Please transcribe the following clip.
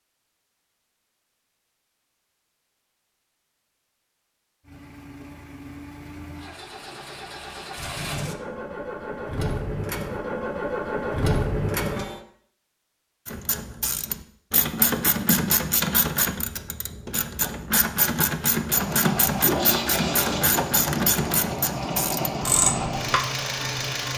(no speech)